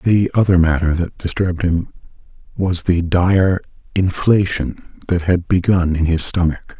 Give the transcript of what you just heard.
The other matter that disturbed him was the dire inflation that had begun in his stomach.